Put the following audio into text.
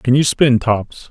Can you spin tops?